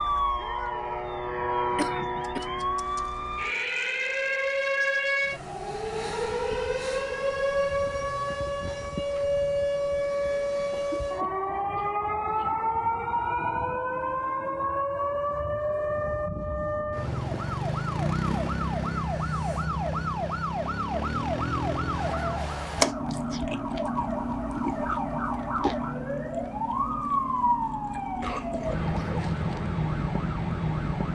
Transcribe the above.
(no speech)